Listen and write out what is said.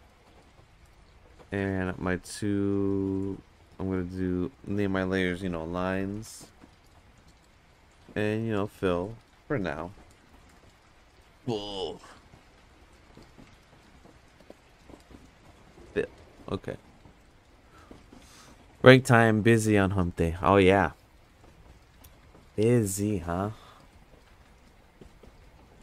And my two, I'm gonna name my layers, you know, lines. And, you know, fill for now. Whoa. Fill. Okay. Break time, busy on hump day. Oh, yeah. Busy, huh?